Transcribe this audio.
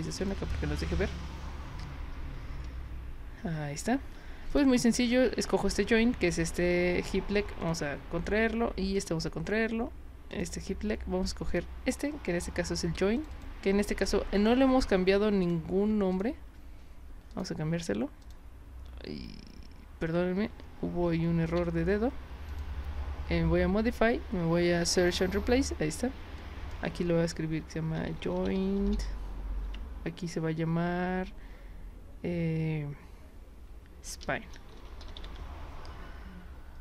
acá porque nos deje ver. Ahí está. Pues muy sencillo, escojo este join, que es este hip leg, vamos a contraerlo, y este vamos a contraerlo. Este hip leg, vamos a escoger este, que en este caso es el join, que en este caso no le hemos cambiado ningún nombre. Vamos a cambiárselo. Y perdónenme, hubo ahí un error de dedo. Voy a modify, me voy a search and replace, ahí está. Aquí lo voy a escribir, que se llama joint. Aquí se va a llamar spine.